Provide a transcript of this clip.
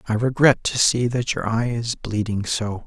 I regret to see that your eye is bleeding so.